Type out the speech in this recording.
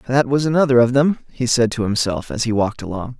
"That was another of them," he said to himself as he walked along.